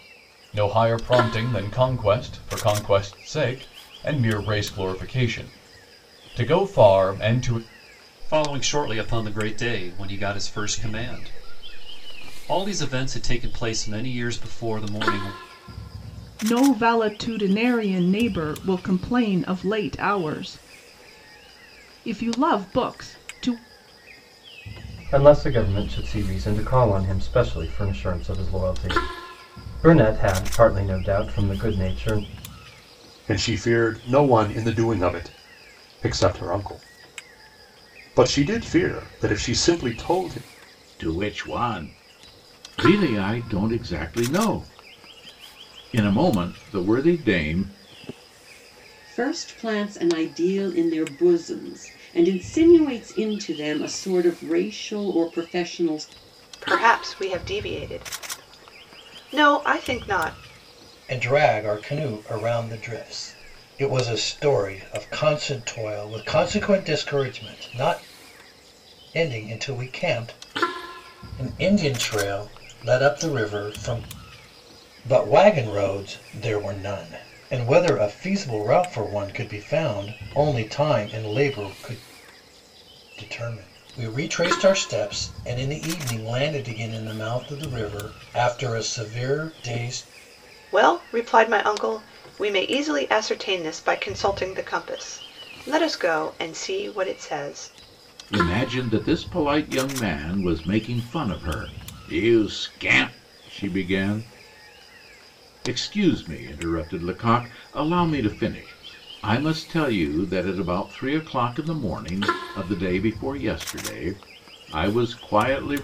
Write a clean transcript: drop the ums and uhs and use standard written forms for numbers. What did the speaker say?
No higher prompting than conquest for conquest's sake, and mere race glorification. To go far and to... Following shortly upon the great day when he got his first command. All these events had taken place many years before the morning. No valetudinarian neighbor will complain of late hours. If you love books, unless the government should see reason to call on him specially for an assurance of his loyalty. Burnett had, partly no doubt from the good nature, and she feared no one in the doing of it, except her uncle. But she did fear that if she simply told him... To which one? Really, I don't exactly know. In a moment, the worthy dame first plants an ideal in their bosoms, and insinuates into them a sort of racial or professional... Perhaps we have deviated. No, I think not. And drag our canoe around the drifts. It was a story of constant toil with consequent discouragement, not ending until we camped. An Indian trail led up the river but wagon roads there were none. And whether a feasible route for one could be found, only time and labor could determine. We retraced our steps, and in the evening landed again in the mouth of the river after a severe day's... Well, replied my uncle, we may easily ascertain this by consulting the compass. Let us go and see what it says. Imagine that this polite young man was making fun of her. You scamp, she began. Excuse me, interrupted Lecoq. Allow me to finish. I must tell you that at about 3 o'clock in the morning of the day before yesterday, I was quietly